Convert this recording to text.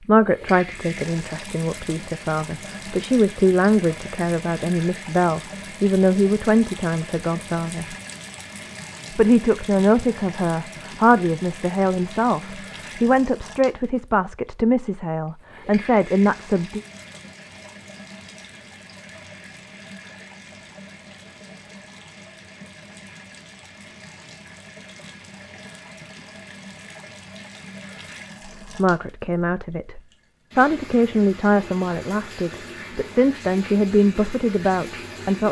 Margaret tried to take an interest in what pleased her father, but she was too languid to care about any Mr. Bell, even though he were 20 times her godfather. But he took no notice of her, hardly of Mr. Hale himself. He went up straight with his basket to Mrs. Hale, and said in that subdued Margaret came out of it. Found it occasionally tiresome while it lasted, but since then she had been buffeted about, and felt